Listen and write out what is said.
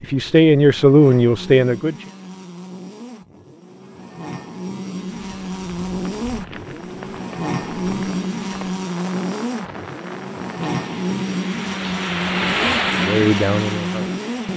If you stay in your saloon, you'll stay in a good chance. Way down in the